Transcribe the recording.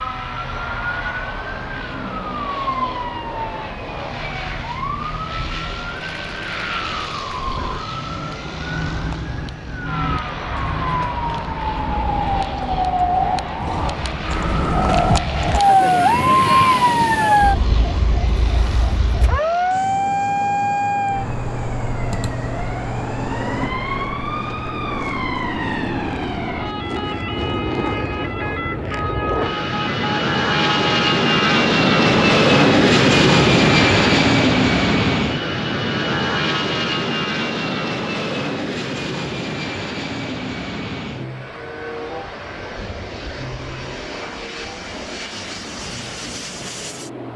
(no speech)